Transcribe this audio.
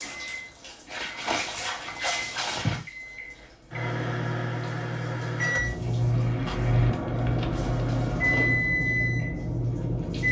(no speech)